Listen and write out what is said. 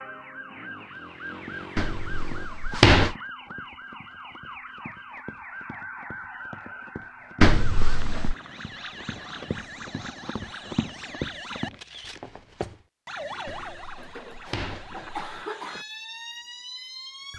(no speech)